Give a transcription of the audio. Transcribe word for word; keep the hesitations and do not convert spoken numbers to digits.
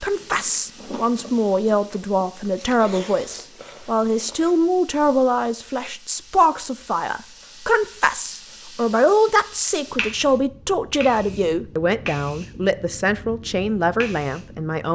"Confess once more!" yelled the dwarf in a terrible voice, while his still more terrible eyes flashed sparks of fire. "Confess, or by all that's sacred it shall be tortured out of you!" I went down, lit the central chain lever lamp, and my own